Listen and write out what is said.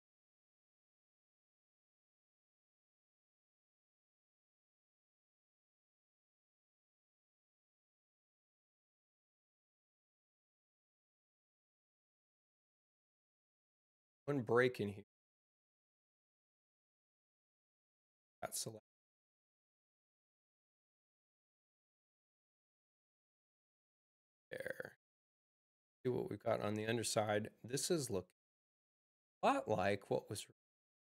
One break in here. Got select. There. See what we've got on the underside. This is looking a lot like what was